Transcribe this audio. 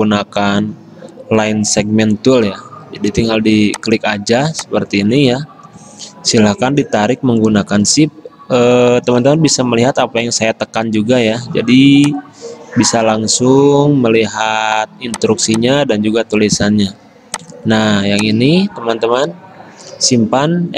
menggunakan line segment tool ya. Jadi tinggal diklik aja seperti ini ya. Silahkan ditarik menggunakan shift. Teman-teman bisa melihat apa yang saya tekan juga ya. Jadi bisa langsung melihat instruksinya dan juga tulisannya. Nah, yang ini teman-teman simpan